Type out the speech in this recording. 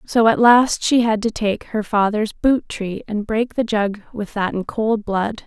So at last she had to take her father's boot tree and break the jug with that in cold blood.